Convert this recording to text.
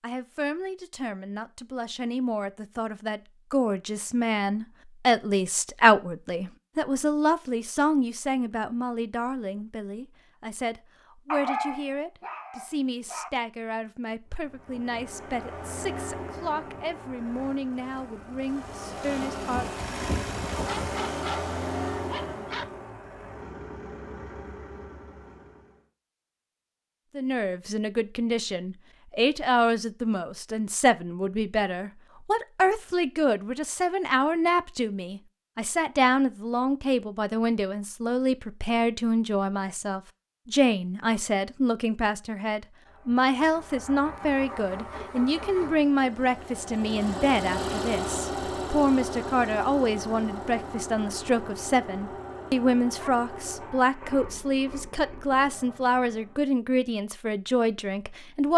I have firmly determined not to blush any more at the thought of that gorgeous man, at least outwardly. "That was a lovely song you sang about Molly Darling, Billy," I said. "Where did you hear it?" "To see me stagger out of my perfectly nice bed at 6 o'clock every morning now would wring the sternest heart." "The nerves in a good condition. 8 hours at the most, and 7 would be better." "What earthly good would a 7-hour nap do me?" I sat down at the long table by the window and slowly prepared to enjoy myself. "Jane," I said, looking past her head, "my health is not very good, and you can bring my breakfast to me in bed after this. Poor Mr. Carter always wanted breakfast on the stroke of 7. Women's frocks, black coat sleeves, cut glass and flowers are good ingredients for a joy drink, and